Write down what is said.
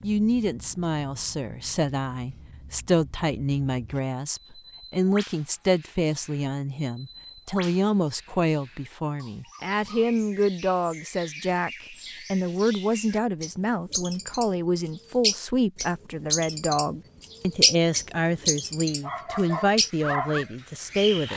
"You needn't smile, sir," said I, still tightening my grasp, and looking steadfastly on him till he almost quailed before me. "At him, good dog," says Jack, and the word wasn't out of his mouth when Collie was in full sweep after the red dog. And to ask Arthur's leave to invite the old lady to stay with